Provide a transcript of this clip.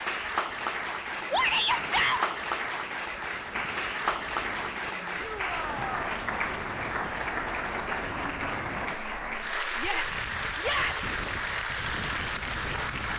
What are you doing? Yes! Yes!